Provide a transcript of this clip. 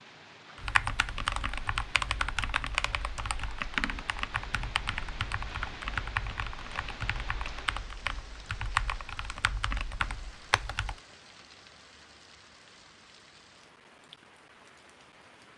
(no speech)